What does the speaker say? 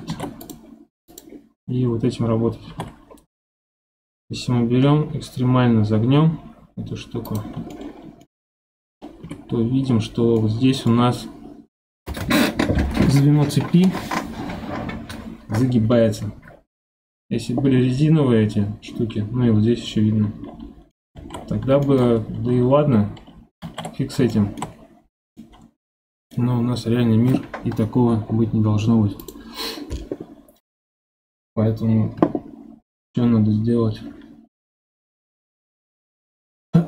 и вот этим работать. Если мы берем, экстремально загнем эту штуку, то видим, что вот здесь у нас звено цепи загибается. Если были резиновые эти штуки, ну и вот здесь еще видно, тогда бы, да и ладно, фиг с этим. Но у нас реальный мир, и такого быть не должно быть. Поэтому что надо сделать?